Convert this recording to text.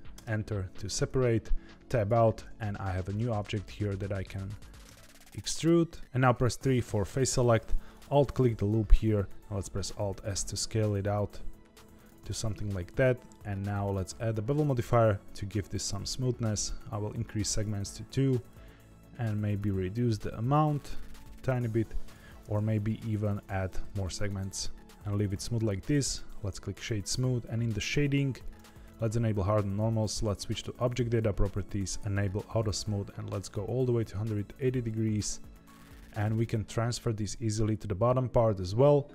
enter to separate, tab out, and I have a new object here that I can extrude. And now press 3 for face select, alt click the loop here, and let's press alt S to scale it out to something like that. And now let's add a bevel modifier to give this some smoothness. I will increase segments to 2 and maybe reduce the amount a tiny bit, or maybe even add more segments and leave it smooth like this. Let's click shade smooth, and in the shading let's enable harden normals. Let's switch to object data properties, enable auto smooth, and let's go all the way to 180 degrees. And we can transfer this easily to the bottom part as well.